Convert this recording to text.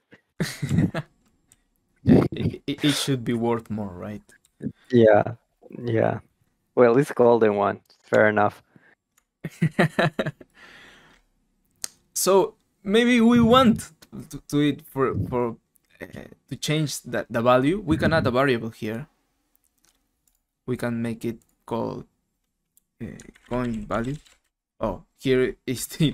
Yeah, it should be worth more, right? Yeah, yeah. Well, it's golden one. Fair enough. So maybe we want to it for to change the value. We can add a variable here. We can make it called coin value. Oh, here is the